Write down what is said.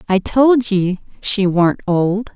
I told you she weren't old.